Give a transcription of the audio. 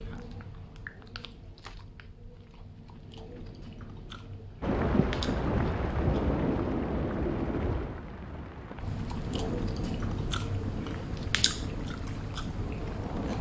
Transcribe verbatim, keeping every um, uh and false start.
(no speech)